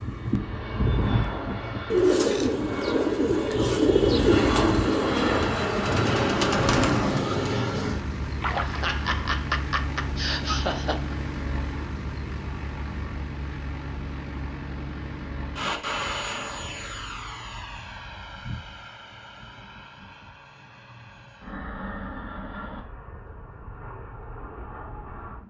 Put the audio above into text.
(no speech)